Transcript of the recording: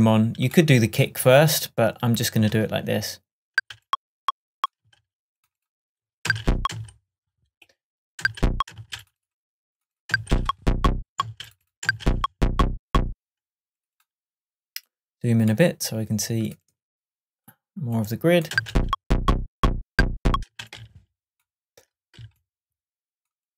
on. You could do the kick first, but I'm just going to do it like this. Zoom in a bit so I can see more of the grid.